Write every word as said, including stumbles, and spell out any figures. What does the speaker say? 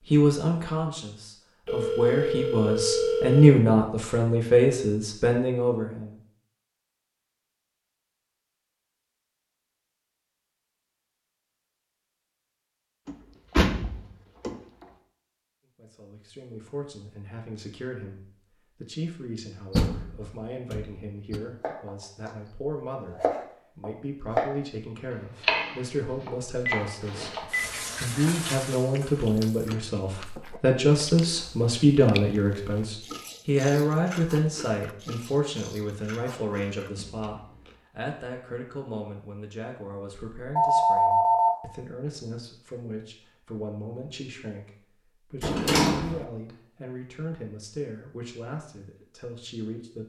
He was unconscious of where he was and knew not the friendly faces bending over him. Myself extremely fortunate in having secured him. The chief reason, however, of my inviting him here was that my poor mother might be properly taken care of. Mister Hope must have justice. You have no one to blame but yourself. That justice must be done at your expense. He had arrived within sight, and fortunately within rifle range of the spot, at that critical moment when the jaguar was preparing to spring, with an earnestness from which, for one moment, she shrank. But she quickly rallied and returned him a stare which lasted till she reached the